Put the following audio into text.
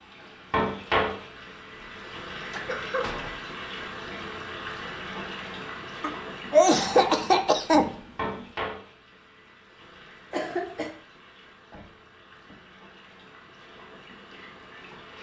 (no speech)